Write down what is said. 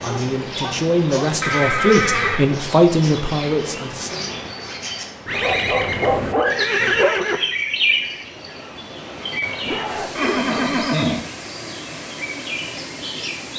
and we need to join the rest of our fleet in fighting the pirates and